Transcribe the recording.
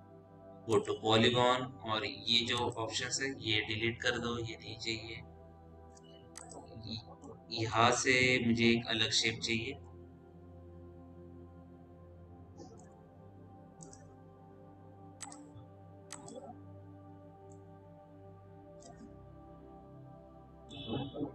Go to polygon, और ये जो ऑप्शंस है ये डिलीट कर दो, ये नहीं चाहिए। यहाँ से मुझे एक अलग शेप चाहिए,